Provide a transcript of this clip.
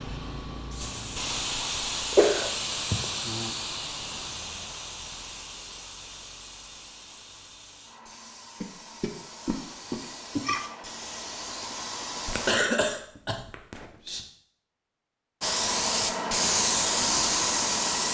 (no speech)